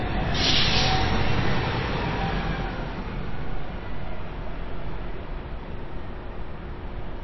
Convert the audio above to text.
(no speech)